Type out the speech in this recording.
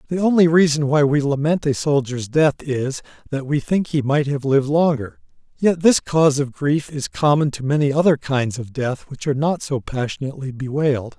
The only reason why we lament a soldier's death is that we think he might have lived longer. Yet this cause of grief is common to many other kinds of death which are not so passionately bewailed.